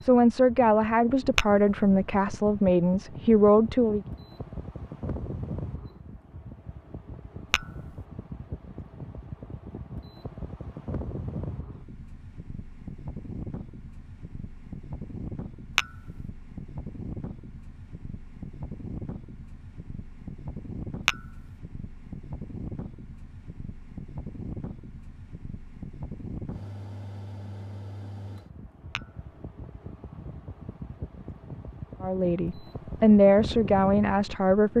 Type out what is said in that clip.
So when Sir Galahad was departed from the Castle of Maidens, he rode to Our Lady, and there Sir Gawain asked Harbor for